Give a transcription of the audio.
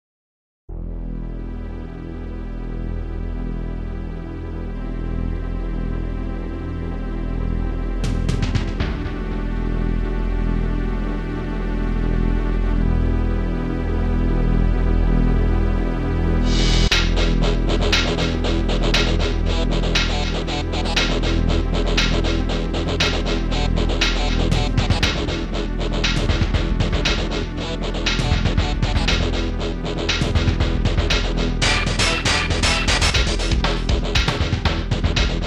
(no speech)